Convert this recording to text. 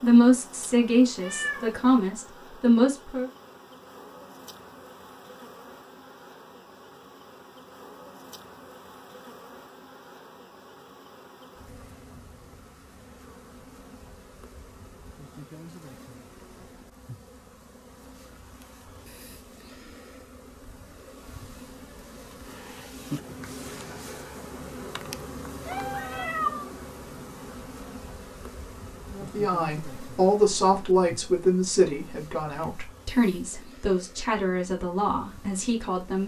the most sagacious, the calmest, the most all the soft lights within the city had gone out. Attorneys, those chatterers of the law, as he called them,